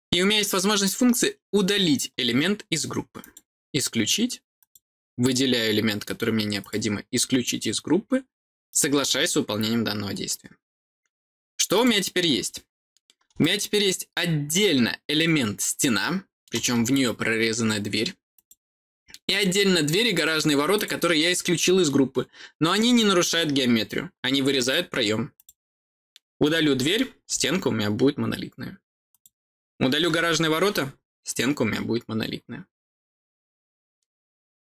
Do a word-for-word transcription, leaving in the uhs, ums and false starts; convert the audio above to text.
И у меня есть возможность функции удалить элемент из группы. Исключить. Выделяю элемент, который мне необходимо исключить из группы. Соглашаюсь с выполнением данного действия. Что у меня теперь есть? У меня теперь есть отдельно элемент стена, причем в нее прорезанная дверь. И отдельно двери, гаражные ворота, которые я исключил из группы. Но они не нарушают геометрию. Они вырезают проем. Удалю дверь, стенка у меня будет монолитная. Удалю гаражные ворота, стенка у меня будет монолитная.